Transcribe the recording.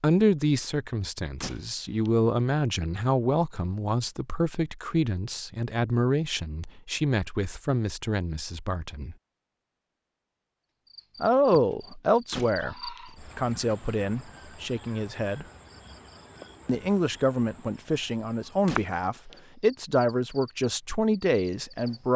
Under these circumstances, you will imagine how welcome was the perfect credence and admiration she met with from Mr. and Mrs. Barton. "Oh, elsewhere," Conseil put in, shaking his head. The English government went fishing on its own behalf. Its divers worked just 20 days and brought